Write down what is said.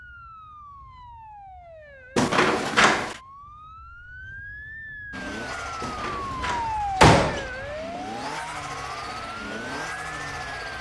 (no speech)